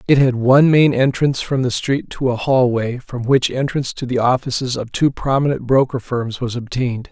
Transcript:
It had one main entrance from the street to a hallway, from which entrance to the offices of 2 prominent broker firms was obtained.